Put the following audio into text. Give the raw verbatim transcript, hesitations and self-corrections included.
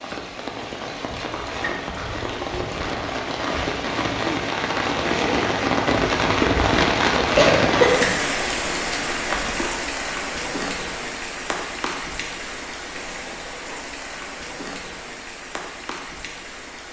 (no speech)